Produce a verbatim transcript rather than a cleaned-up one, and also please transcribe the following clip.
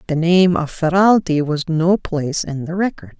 The name of Ferralti was no place in the record.